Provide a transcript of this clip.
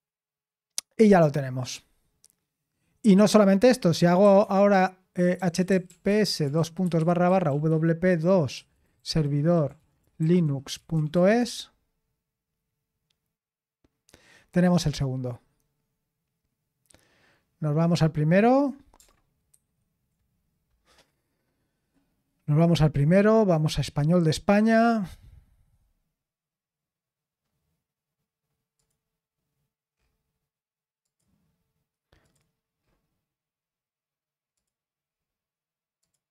Y ya lo tenemos. Y no solamente esto, si hago ahora https://wp2 servidor linux.es, tenemos el segundo. Nos vamos al primero. Vamos a español de España.